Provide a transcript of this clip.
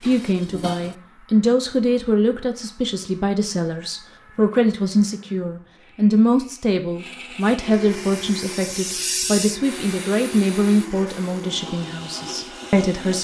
Few came to buy, and those who did were looked at suspiciously by the sellers, for credit was insecure, and the most stable might have their fortunes affected by the sweep in the great neighboring port among the shipping houses.